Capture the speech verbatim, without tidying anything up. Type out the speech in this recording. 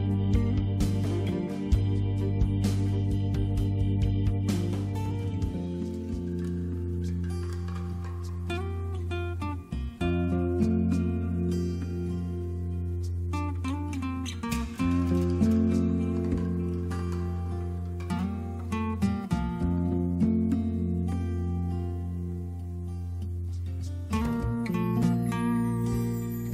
(no speech)